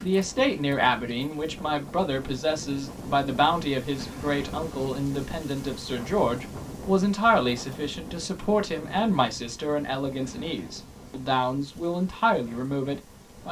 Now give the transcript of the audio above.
The estate near Aberdeen, which my brother possesses by the bounty of his great-uncle independent of Sir George, was entirely sufficient to support him and my sister in elegance and ease. The Downs will entirely remove it